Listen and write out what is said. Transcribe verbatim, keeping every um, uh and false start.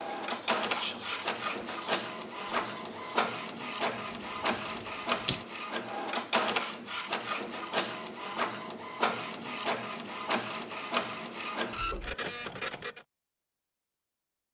(no speech)